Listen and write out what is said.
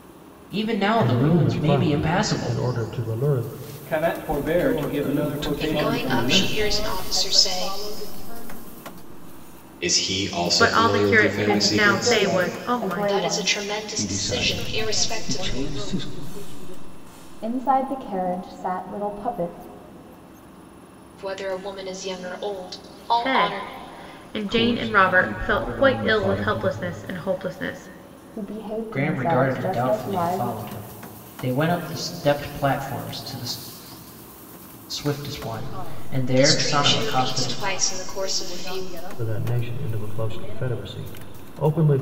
Even now, the ruins may be impassable. In order to alert. Cannot forbear to give another quotation. In going up, she hears an officer say, "Is he also familiar with the family secrets?" But all the curates can now say was, "Oh my God." That is a tremendous decision, irrespective of the room. Inside the carriage sat little puppets. Whether a woman is young or old, all honor. And Jane and Robert felt quite ill with helplessness and hopelessness. Graham regarded her doubtfully and followed her. They went up the stepped platforms to the swiftest one, and there Sana accosted him. Twice in the course of the view. For that nation into a close confederacy, openly